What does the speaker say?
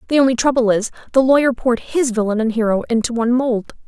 The only trouble is, the lawyer poured his villain and hero into one mold.